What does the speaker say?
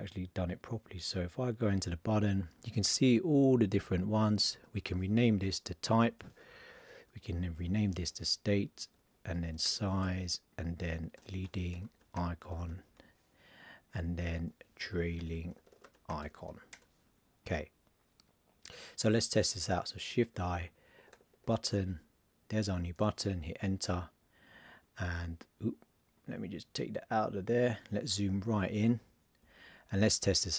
actually done it properly. So if I go into the button, you can see all the different ones. We can rename this to type, we can then rename this to state, and then size, and then leading icon, and then trailing icon. Okay, so let's test this out. So Shift I, button, there's our new button, hit enter, and let me just take that out of there. Let's zoom right in and let's test this